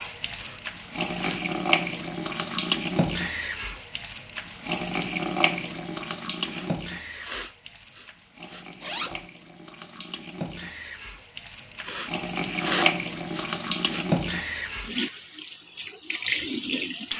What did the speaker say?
(no speech)